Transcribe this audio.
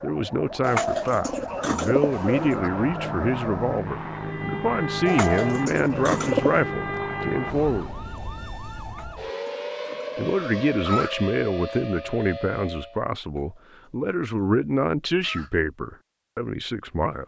There was no time for thought, for Bill immediately reached for his revolver. Upon seeing him, the man dropped his rifle and came forward. In order to get as much mail within the 20 pounds as possible, letters were written on tissue paper. 76 miles.